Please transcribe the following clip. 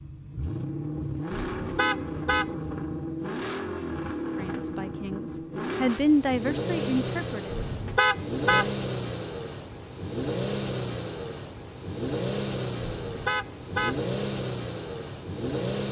France by kings had been diversely interpreted.